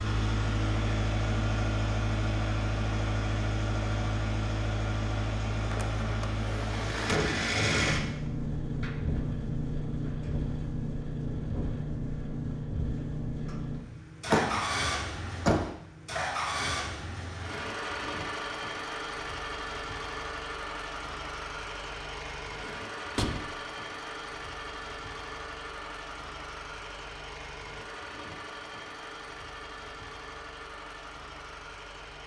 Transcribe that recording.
(no speech)